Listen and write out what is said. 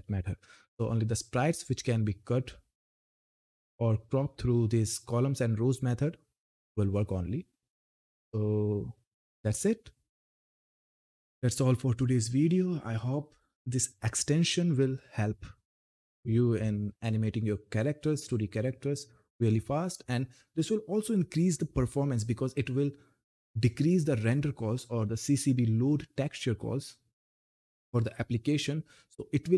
matter. So only the sprites which can be cut or cropped through this columns and rows method will work only. So that's it. That's all for today's video. I hope this extension will help you in animating your characters, 2D characters really fast, and this will also increase the performance because it will decrease the render cost or the CCB load texture cost for the application. So it will